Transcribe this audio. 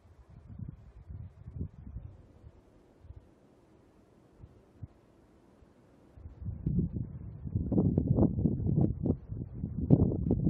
(no speech)